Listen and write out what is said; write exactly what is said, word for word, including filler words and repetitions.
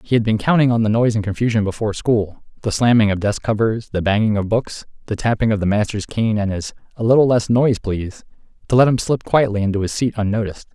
He had been counting on the noise and confusion before school, the slamming of desk covers, the banging of books, the tapping of the master's cane, and his "a little less noise, please," to let him slip quietly into his seat unnoticed.